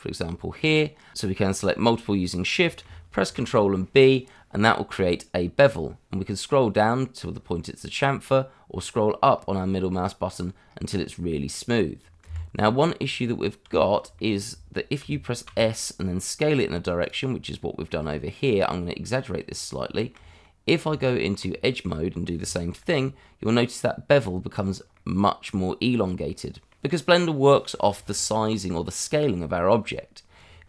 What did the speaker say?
for example here. So we can select multiple using Shift, press Ctrl and B, and that will create a bevel. And we can scroll down to the point it's a chamfer, or scroll up on our middle mouse button until it's really smooth. Now one issue that we've got is that if you press S and then scale it in a direction, which is what we've done over here, I'm going to exaggerate this slightly. If I go into edge mode and do the same thing, you'll notice that bevel becomes much more elongated, because Blender works off the sizing or the scaling of our object.